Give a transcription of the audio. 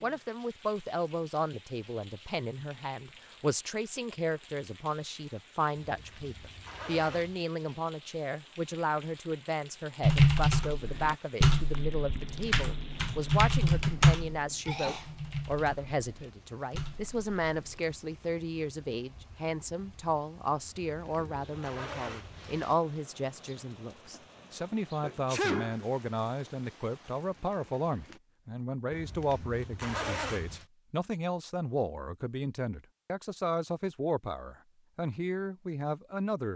One of them, with both elbows on the table and a pen in her hand, was tracing characters upon a sheet of fine Dutch paper. The other kneeling upon a chair, which allowed her to advance her head and bust over the back of it to the middle of the table, was watching her companion as she wrote, or rather hesitated to write. This was a man of scarcely 30 years of age, handsome, tall, austere, or rather melancholy, in all his gestures and looks. 75,000 men organized and equipped are a powerful army, and when raised to operate against the states, nothing else than war could be intended. The exercise of his war power. And here we have another